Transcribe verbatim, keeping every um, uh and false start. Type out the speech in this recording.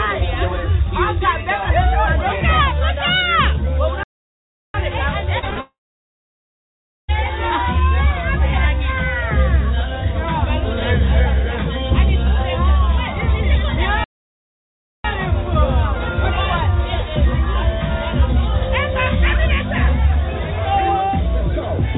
(no speech)